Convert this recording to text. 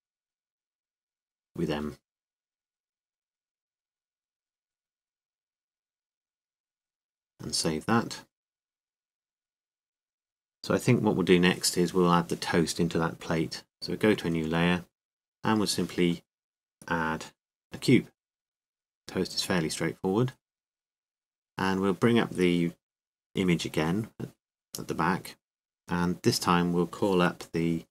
with M. And save that. So I think what we'll do next is we'll add the toast into that plate. So we'll go to a new layer and we'll simply add a cube. Toast is fairly straightforward. And we'll bring up the image again at the back. And this time we'll call up the